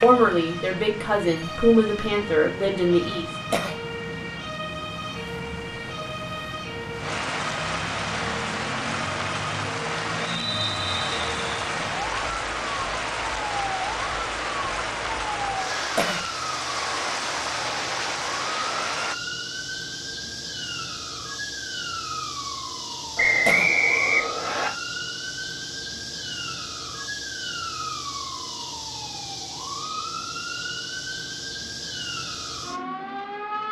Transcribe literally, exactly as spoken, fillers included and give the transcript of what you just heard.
Formerly, their big cousin, Puma the Panther, lived in the east.